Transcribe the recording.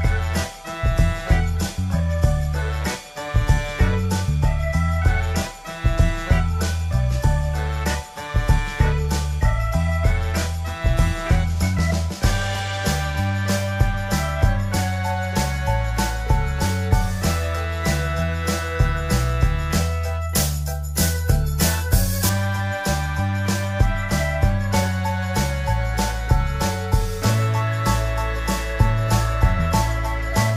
(no speech)